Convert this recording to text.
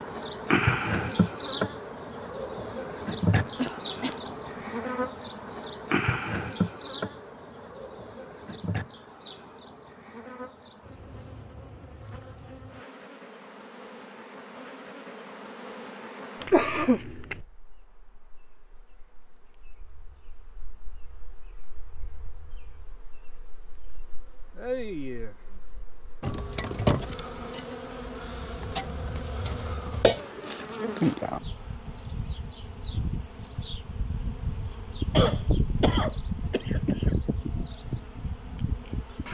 Hey! Yeah.